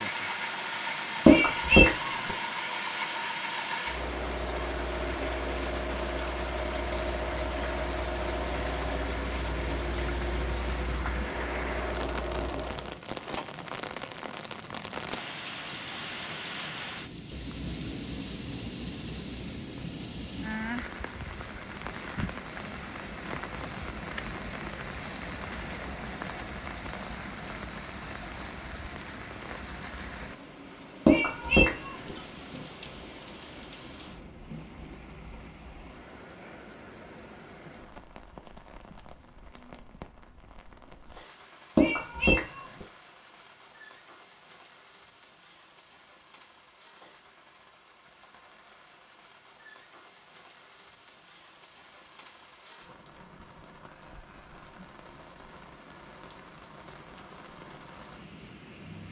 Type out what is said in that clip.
(no speech)